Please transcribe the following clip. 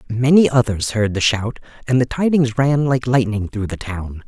Many others heard the shout, and the tidings ran like lightning through the town.